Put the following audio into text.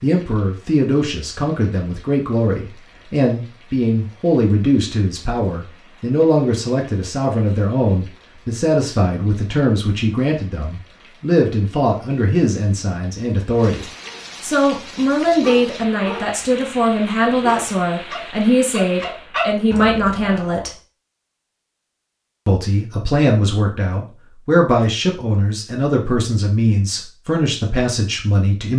The Emperor Theodosius conquered them with great glory, and, being wholly reduced to his power, they no longer selected a sovereign of their own, but satisfied with the terms which he granted them, lived and fought under his ensigns and authority. So Merlin bade a knight that stood before him handle that sword, and he essayed, and he might not handle it. A plan was worked out, whereby ship owners and other persons of means furnished the passage money to